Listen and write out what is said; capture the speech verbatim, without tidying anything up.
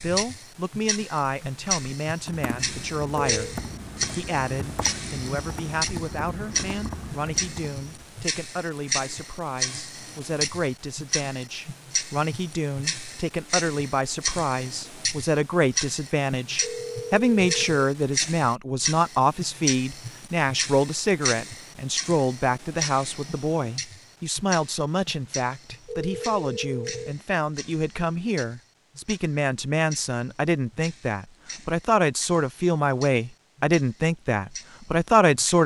Bill, look me in the eye and tell me man to man that you're a liar." He added, "Can you ever be happy without her, man?" Ronicky Doon, taken utterly by surprise, was at a great disadvantage. Ronicky Doon, taken utterly by surprise, was at a great disadvantage. Having made sure that his mount was not off his feed, Nash rolled a cigarette and strolled back to the house with the boy. "You smiled so much, in fact, that he followed you and found that you had come here. Speaking man to man, son, I didn't think that, but I thought I'd sort of feel my way. I didn't think that, but I thought I'd sort of